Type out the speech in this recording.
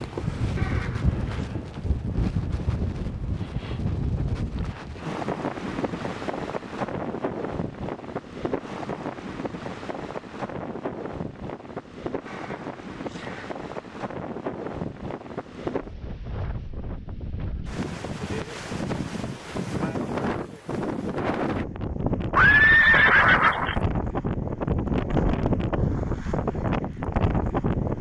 (no speech)